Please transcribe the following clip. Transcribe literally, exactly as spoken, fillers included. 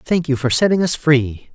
Thank you for setting us free.